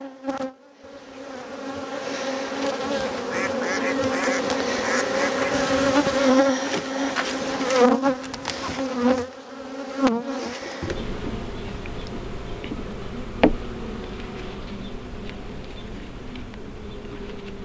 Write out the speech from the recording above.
(no speech)